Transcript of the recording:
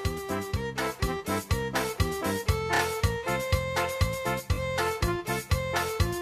(no speech)